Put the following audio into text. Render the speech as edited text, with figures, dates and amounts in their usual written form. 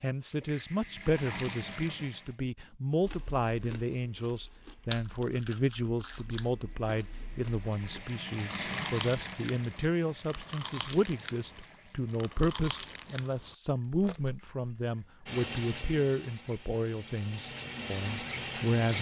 Hence, it is much better for the species to be multiplied in the angels than for individuals to be multiplied in the one species. For thus, the immaterial substances would exist to no purpose unless some movement from them were to appear in corporeal things, whereas